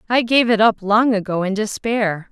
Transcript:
I gave it up long ago in despair.